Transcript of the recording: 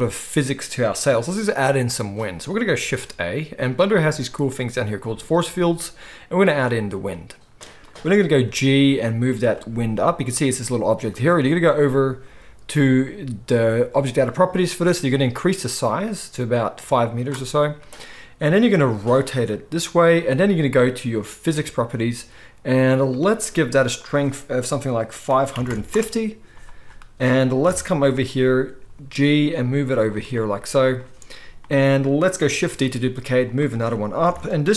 of physics to our sails, let's just add in some wind. So we're going to go Shift A, and Blender has these cool things down here called force fields, and we're going to add in the wind. We're then going to go G and move that wind up. You can see it's this little object here. You're going to go over to the object data properties for this. You're going to increase the size to about 5 meters or so, and then you're going to rotate it this way, and then you're going to go to your physics properties, and let's give that a strength of something like 550, and let's come over here, G, and move it over here like so. And let's go Shift D to duplicate, move another one up, and this